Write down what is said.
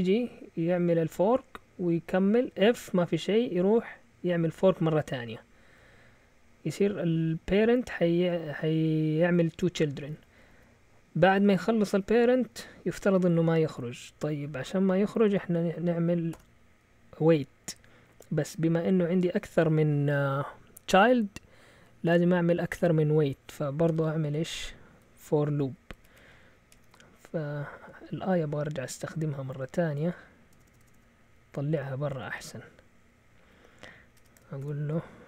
يجي يعمل الفورك ويكمل اف ما في شيء، يروح يعمل فورك مرة تانية، يصير البيرنت حيعمل 2 children. بعد ما يخلص البيرنت يفترض انه ما يخرج. طيب عشان ما يخرج احنا نعمل wait، بس بما انه عندي اكثر من child لازم اعمل اكثر من wait، فبرضو اعمل ايش for loop. فالآية ابغى ارجع استخدمها مرة تانية، طلعها برا احسن. اقول له